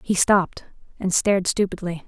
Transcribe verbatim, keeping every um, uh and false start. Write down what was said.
He stopped and stared stupidly.